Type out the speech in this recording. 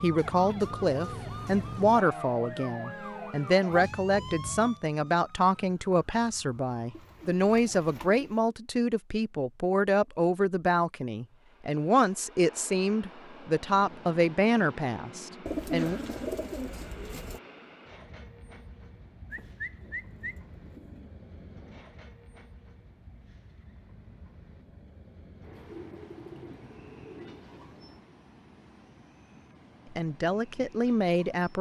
He recalled the cliff and waterfall again, and then recollected something about talking to a passerby. The noise of a great multitude of people poured up over the balcony, and once it seemed the top of a banner passed, and delicately made apparition